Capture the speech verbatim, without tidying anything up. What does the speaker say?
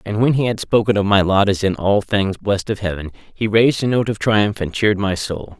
And when he had spoken of my lot as in all things blessed of heaven, he raised a note of triumph and cheered my soul.